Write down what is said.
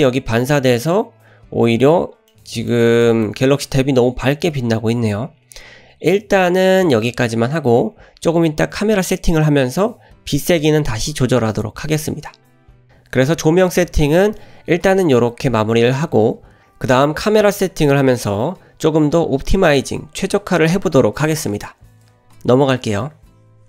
여기 반사돼서 오히려 지금 갤럭시 탭이 너무 밝게 빛나고 있네요. 일단은 여기까지만 하고 조금 이따 카메라 세팅을 하면서 빛세기는 다시 조절하도록 하겠습니다. 그래서 조명 세팅은 일단은 이렇게 마무리를 하고 그 다음 카메라 세팅을 하면서 조금 더 옵티마이징, 최적화를 해보도록 하겠습니다. 넘어갈게요.